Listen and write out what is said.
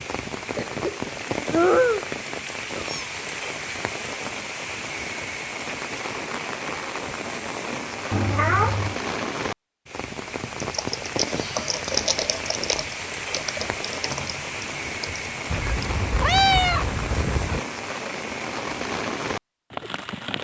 (no speech)